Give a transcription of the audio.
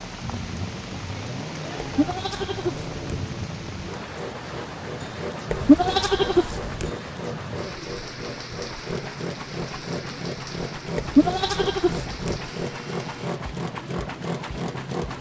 (no speech)